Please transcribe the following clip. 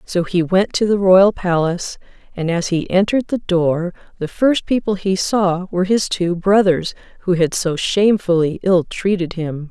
So he went to the royal palace, and as he entered the door, the first people he saw were his 2 brothers, who had so shamefully ill-treated him.